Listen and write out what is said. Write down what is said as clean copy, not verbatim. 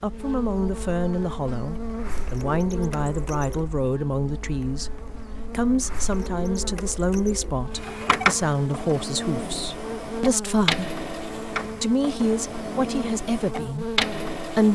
Up from among the fern in the hollow, and winding by the bridle road among the trees, comes sometimes to this lonely spot the sound of horses' hoofs. Father, to me he is what he has ever been,